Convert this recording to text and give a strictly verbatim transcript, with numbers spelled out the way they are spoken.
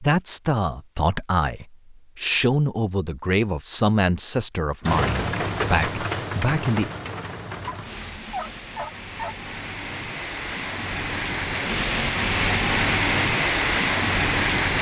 That star, thought I, shone over the grave of some ancestor of mine, back, back in the...